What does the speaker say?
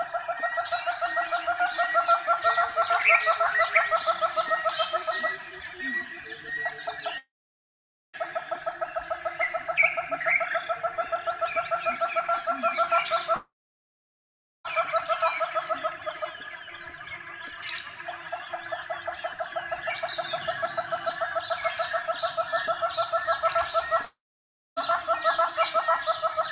(no speech)